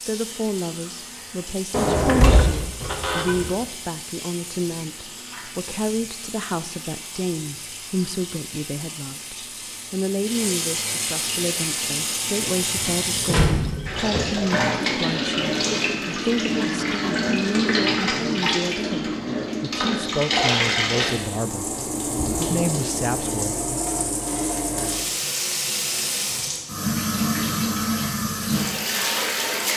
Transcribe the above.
So the four lovers were placed into condition and being brought back in honour to Nantes, were carried to the house of that dame whom so greatly they had loved. When the lady knew this distrustful adventure, straightway she fell to scorn, cried to me, cried she, I think it must be the chief spokesman was a local barber. His name was Sapsworth.